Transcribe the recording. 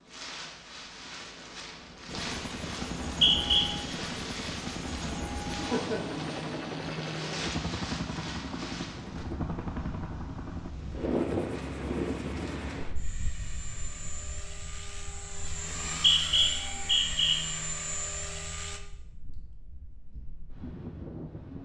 (no speech)